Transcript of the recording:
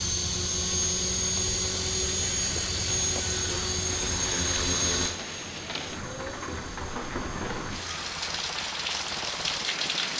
(no speech)